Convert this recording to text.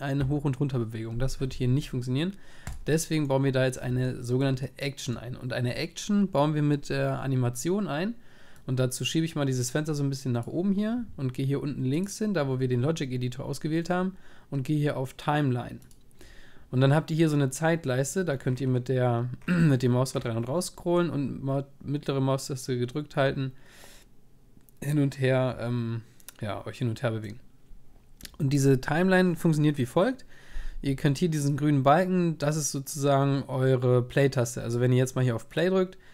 eine Hoch- und Runterbewegung. Das wird hier nicht funktionieren. Deswegen bauen wir da jetzt eine sogenannte Action ein. Und eine Action bauen wir mit der Animation ein. Und dazu schiebe ich mal dieses Fenster so ein bisschen nach oben hier und gehe hier unten links hin, da wo wir den Logic Editor ausgewählt haben, und gehe hier auf Timeline. Und dann habt ihr hier so eine Zeitleiste, da könnt ihr mit dem Mausrad rein und raus scrollen und mittlere Maustaste gedrückt halten, hin und her, euch hin und her bewegen. Und diese Timeline funktioniert wie folgt. Ihr könnt hier diesen grünen Balken, das ist sozusagen eure Play-Taste. Also wenn ihr jetzt mal hier auf Play drückt,